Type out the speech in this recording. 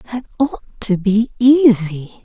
That ought to be easy.